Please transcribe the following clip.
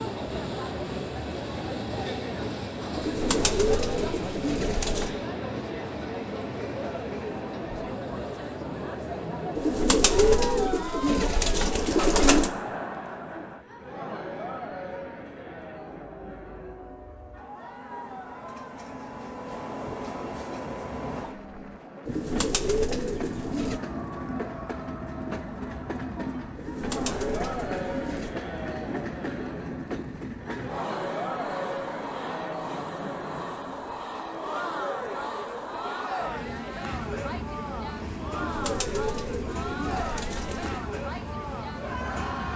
(no speech)